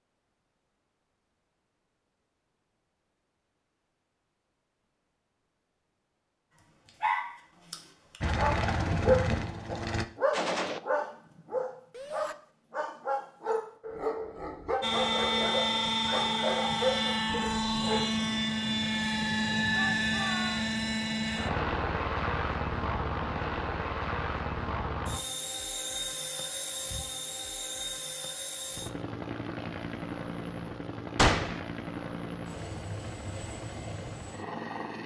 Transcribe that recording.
(no speech)